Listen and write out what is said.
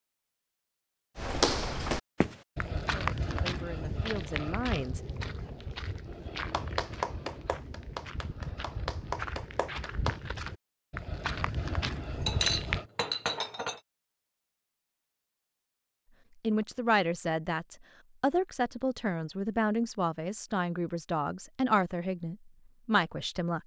Over in the fields and mines. In which the writer said that other acceptable turns were the bounding Suaves, Steingruber's dogs, and Arthur Hignett. Mike wished him luck.